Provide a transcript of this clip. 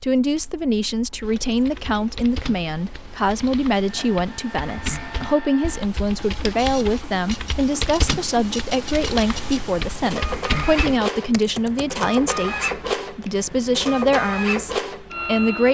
To induce the Venetians to retain the count in the command, Cosmo de' Medici went to Venice, hoping his influence would prevail with them, and discussed the subject at great length before the Senate, pointing out the condition of the Italian states, the disposition of their armies, and the great